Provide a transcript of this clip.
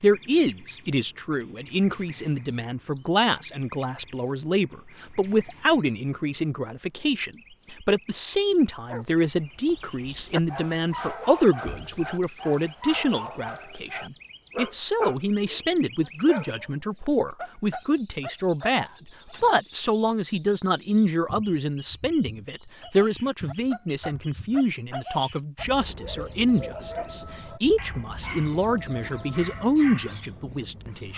There is, it is true, an increase in the demand for glass and glassblowers' labor, but without an increase in gratification. But at the same time, there is a decrease in the demand for other goods which would afford additional gratification. If so, he may spend it with good judgment or poor, with good taste or bad. But so long as he does not injure others in the spending of it, there is much vagueness and confusion in the talk of justice or injustice. Each must, in large measure, be his own judge of the wisdom.